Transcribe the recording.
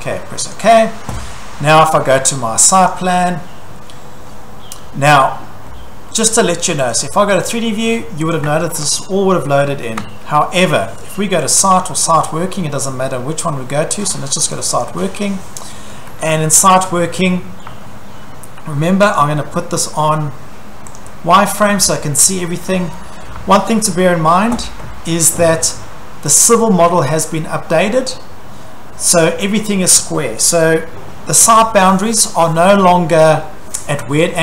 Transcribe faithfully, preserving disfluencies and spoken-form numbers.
Okay, press OK. Now if I go to my site plan, now just to let you know, so if I go to three D view, you would have noticed this all would have loaded in. However, if we go to site or site working, it doesn't matter which one we go to, so let's just go to site working. And in site working, remember I'm going to put this on wireframe so I can see everything. One thing to bear in mind is that the civil model has been updated, so everything is square. So the site boundaries are no longer at weird